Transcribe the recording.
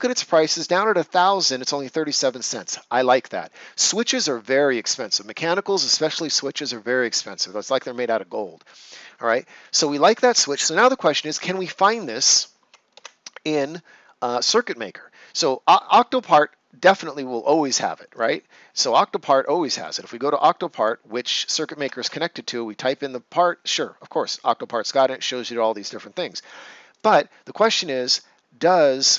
look at its prices down at 1,000. It's only 37 cents. I like that. Switches are very expensive. Mechanicals, especially switches, are very expensive. It's like they're made out of gold. All right. So we like that switch. So now the question is, can we find this in Circuit Maker? So Octopart definitely will always have it, right? So Octopart always has it. If we go to Octopart, which Circuit Maker is connected to, we type in the part, sure, of course, Octopart's got it, shows you all these different things. But the question is, does